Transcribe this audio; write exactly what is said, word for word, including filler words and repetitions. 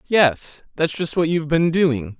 Yes, that's just what you've been doing.